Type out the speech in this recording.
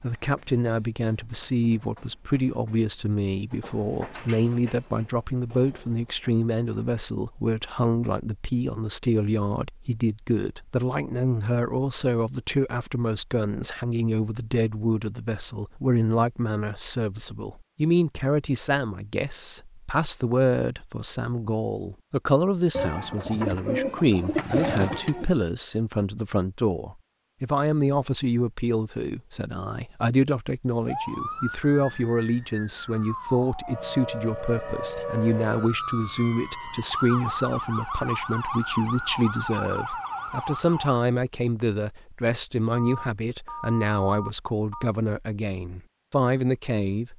The captain now began to perceive what was pretty obvious to me before, namely, that by dropping the boat from the extreme end of the vessel, where it hung like the pea on the steel yard, he did good. The lightening her also of the 2 aftermost guns hanging over the dead wood of the vessel were in like manner serviceable. "You mean Carroty Sam, I guess. Pass the word for Sam Gall." The colour of this house was a yellowish cream, and it had 2 pillars in front of the front door. "If I am the officer you appeal to," said I do not acknowledge you. You threw off your allegiance when you thought it suited your purpose, and you now wish to resume it to screen yourself from a punishment which you richly deserve. After some time I came thither, dressed in my new habit, and now I was called governor again. 5 in the cave,